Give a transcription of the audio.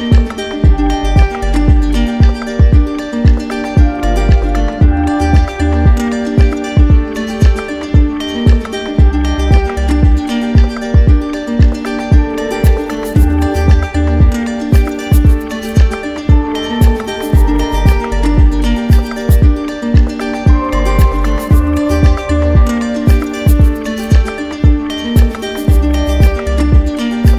(no speech)